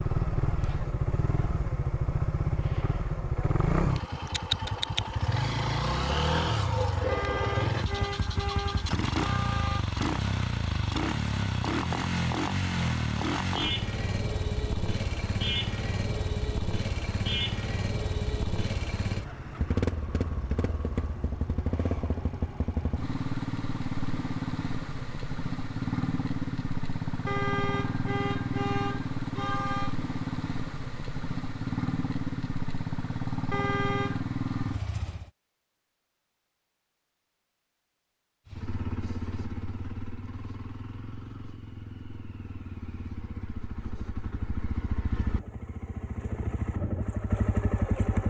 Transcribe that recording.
(no speech)